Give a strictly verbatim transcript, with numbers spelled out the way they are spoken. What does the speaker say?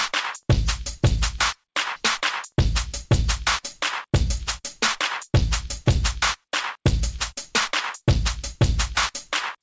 (no speech)